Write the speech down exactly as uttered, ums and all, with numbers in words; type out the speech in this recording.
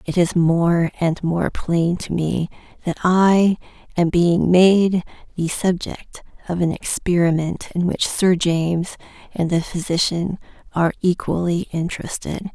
it is more and more plain to me that I am being made the subject of an experiment in which Sir James and the physician are equally interested.